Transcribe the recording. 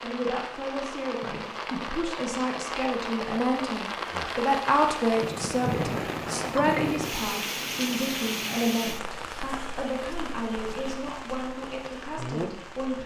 and without further ceremony, he pushed aside skeleton and entered, but that outraged servitor spread in his path indignant and amazed, as a becoming idea is not one who is accustomed or